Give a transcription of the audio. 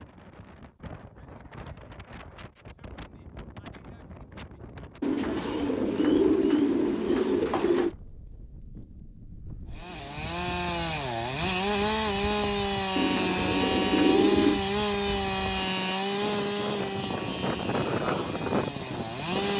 (no speech)